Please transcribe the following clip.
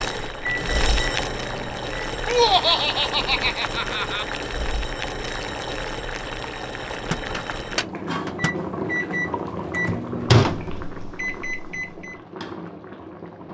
(no speech)